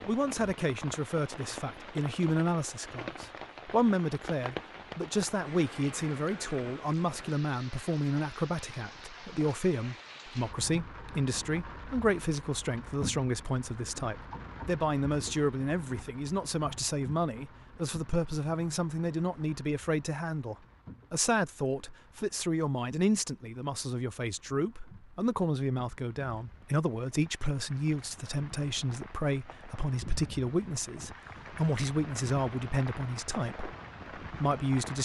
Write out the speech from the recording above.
We once had occasion to refer to this fact in a human analysis class. One member declared that just that week he had seen a very tall, unmuscular man performing an acrobatic act at the Orpheum. Democracy, industry, and great physical strength are the strongest points of this type. They're buying the most durable in everything is not so much to save money as for the purpose of having something they do not need to be afraid to handle. A sad thought flits through your mind and instantly the muscles of your face droop and the corners of your mouth go down. In other words, each person yields to the temptations that prey upon his particular weaknesses, and what his weaknesses are will depend upon his type. Might be used to